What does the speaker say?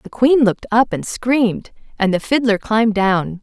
The queen looked up and screamed, and the fiddler climbed down.